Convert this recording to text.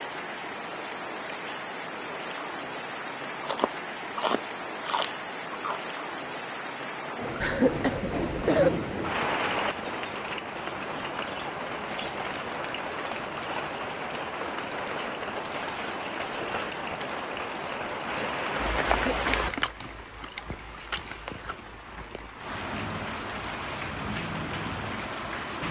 (no speech)